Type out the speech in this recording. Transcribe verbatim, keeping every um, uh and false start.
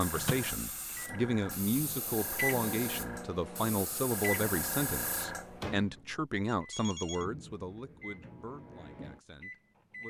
conversation, giving a musical prolongation to the final syllable of every sentence, and chirping out some of the words with a liquid bird-like accent.